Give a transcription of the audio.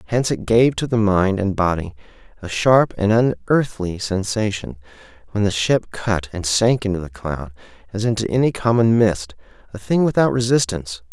Hence it gave to the mind and body a sharp and unearthly sensation when the ship cut and sank into the cloud, as into any common mist, a thing without resistance,